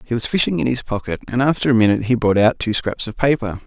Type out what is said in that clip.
He was fishing in his pocket, and after a minute he brought out 2 scraps of paper.